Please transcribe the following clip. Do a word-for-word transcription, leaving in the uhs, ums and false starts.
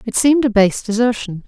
It seemed a base desertion.